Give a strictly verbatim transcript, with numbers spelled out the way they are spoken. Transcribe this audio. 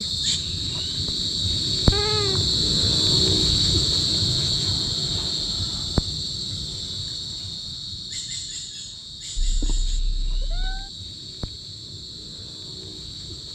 (no speech)